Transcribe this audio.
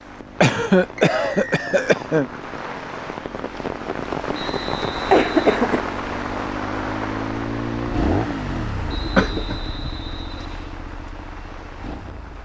(no speech)